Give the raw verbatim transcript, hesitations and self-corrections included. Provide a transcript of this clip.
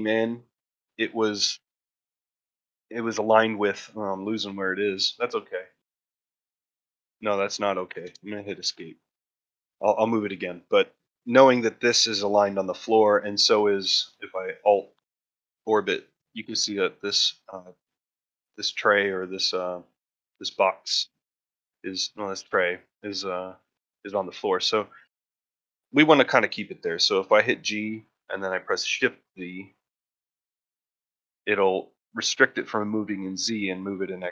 in, it was it was aligned with. Oh, I'm losing where it is. That's okay. No, that's not okay. I'm gonna hit escape. I'll, I'll move it again. But knowing that this is aligned on the floor, and so is if I alt orbit, you can see that this uh, this tray or this uh, this box is no, this tray is uh, is on the floor. So we want to kind of keep it there. So if I hit G and then I press Shift Z, it'll restrict it from moving in Z and move it in X.